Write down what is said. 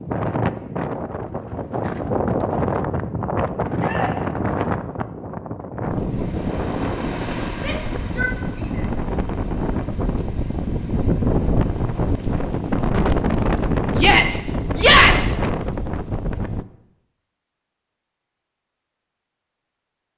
Mr. Venus. Yes! Yes!